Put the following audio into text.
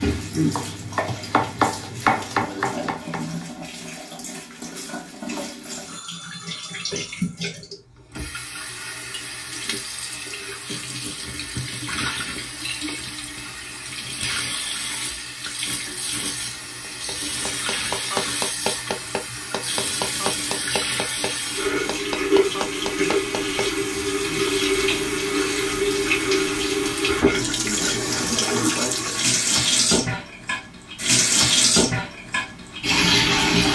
(no speech)